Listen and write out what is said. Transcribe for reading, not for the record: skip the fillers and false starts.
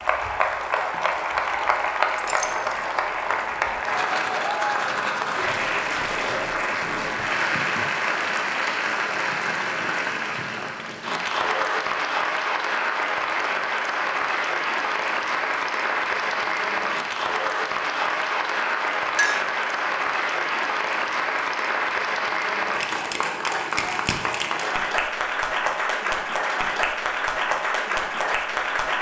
(no speech)